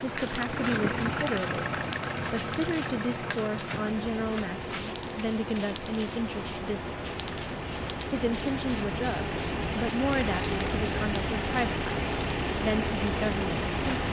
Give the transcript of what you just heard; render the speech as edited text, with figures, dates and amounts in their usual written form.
his capacity was considerable, but fitter to discourse on general maxims, than to conduct any intricate business. His intentions were just, but more adapted to the conduct of private life, than to the government of kingdoms.